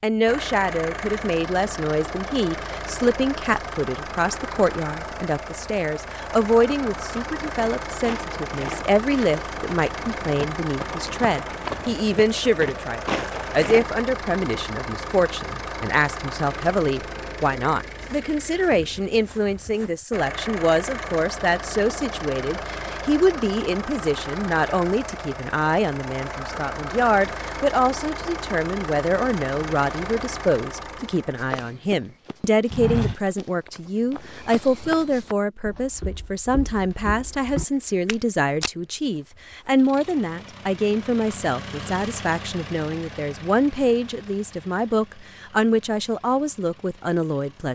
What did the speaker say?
and no shadow could have made less noise than he, slipping cat-footed across the courtyard and up the stairs, avoiding with super-developed sensitiveness every lift that might complain beneath his tread. He even shivered a trifle, as if under premonition of misfortune, and asked himself heavily, why not? The consideration influencing this selection was, of course, that so situated he would be in position not only to keep an eye on the man from Scotland Yard, but also to determine whether or no Roddy were disposed to keep an eye on him. Dedicating the present work to you, I fulfill therefore a purpose which for some time past I have sincerely desired to achieve, and more than that, I gain for myself the satisfaction of knowing that there is one page at least of my book on which I shall always look with unalloyed pleasure.